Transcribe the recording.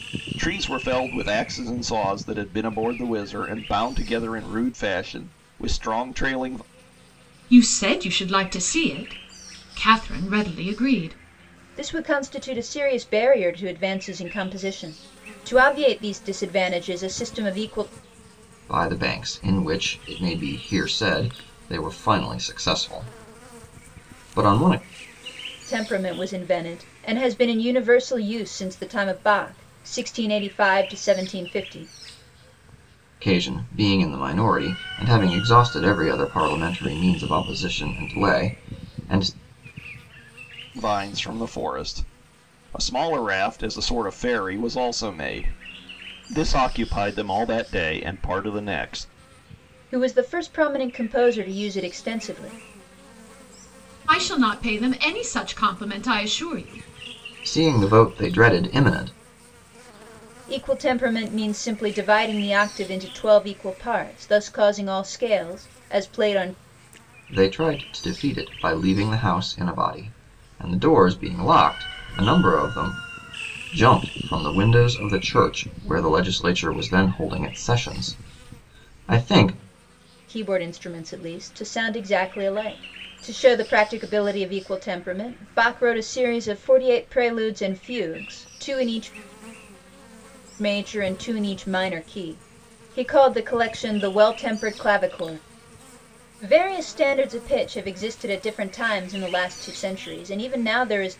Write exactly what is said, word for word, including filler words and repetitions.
Trees were felled with axes and saws that had been aboard the Whizzer and bound together in rude fashion with strong trailing... You said you should like to see it. Catherine readily agreed. This would constitute a serious barrier to advances in composition. To obviate these disadvantages, a system of equal... by the banks, in which, it may be here said, they were finally successful. But on one... temperament was invented, and has been in universal use since the time of Bach, sixteen eighty-five to seventeen fifty. Occasion, being in the minority, and having exhausted every other parliamentary means of opposition and delay, and... vines from the forest. A smaller raft, as a sort of ferry, was also made. This occupied them all that day and part of the next. Who was the first prominent composer to use it extensively? I shall not pay them any such compliment, I assure you. Seeing the vote they dreaded imminent. Equal temperament means simply dividing the octave into twelve equal parts, thus causing all scales, as played on... They tried to defeat it by leaving the house in a body, and the doors being locked, a number of them jumped from the windows of the church where the legislature was then holding its sessions. I think... keyboard instruments at least, to sound exactly alike. To show the practicability of equal temperament, Bach wrote a series of forty-eight preludes and fugues, two in each major and two in each minor key. He called the collection the Well-Tempered Clavichord. Various standards of pitch have existed at different times in the last two centuries, and even now there is...